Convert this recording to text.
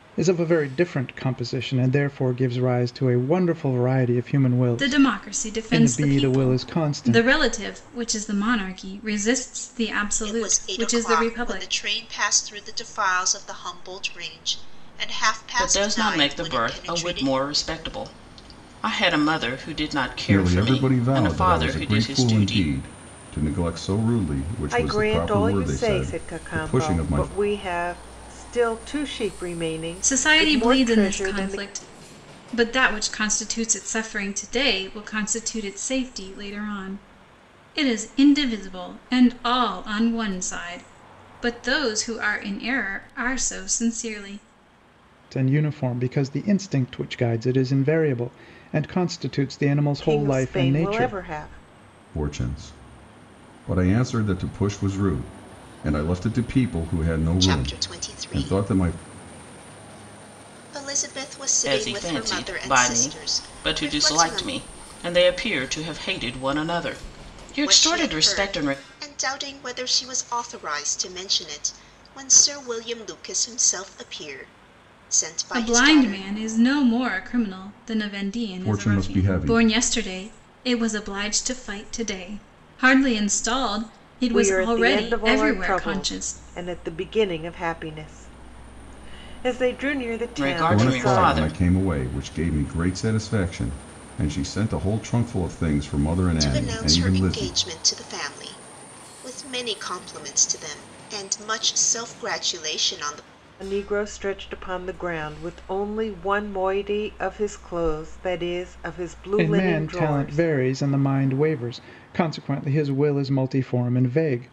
is of a very different composition and therefore gives rise to a wonderful variety of human wills. The democracy defends the people. The will is constant. The relative, which is the monarchy, resists the absolute, which is the republic. When the train passed through the defiles of the Humboldt Range, and 9:30. That does not make the birth a whit more respectable. I had a mother who did not care for me, and a father who did his duty. To neglect so rudely, which was the proper word, they said, the pushing of my... But we have still 2 sheep remaining. Society bleeds in this conflict, but that which constitutes its suffering today will constitute its safety later on. It is indivisible, and all on one side, but those who are in error are so sincerely. And uniform, because the instinct which guides it is invariable, and constitutes the animal's whole life and nature. Will ever have. Fortunes. But I answered that to push was rude, and I left it to people who had no room. Chapter 23. And thought that my... Elizabeth was sitting with her mother and sisters, but who disliked me, and they appear to have hated one another. You extorted respect and doubting whether she was authorized to mention it, when Sir William Lucas himself appeared, sent by his daughter. A blind man is no more a criminal than a Vendean is a ruffian. Born yesterday, it was obliged to fight today. Hardly installed, it was already everywhere conscious, and at the beginning of happiness. As they drew near the town, I came away, which gave me great satisfaction, and she sent a whole trunk full of things for Mother and Annie, and even Lizzie. To announce her engagement to the family, with many compliments to them, and much self-gratulation on the... A Negro stretched upon the ground with only one moiety of his clothes, that is, of his blue linen drawers. In man, talent varies and the mind wavers. Consequently, his will is multiform and vague.